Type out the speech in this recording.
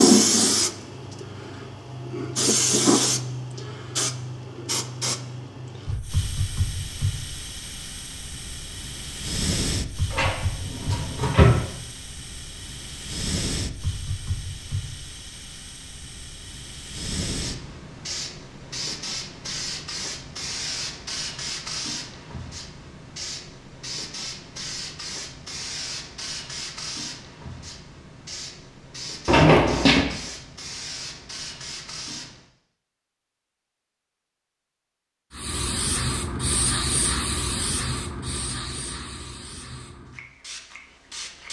(no speech)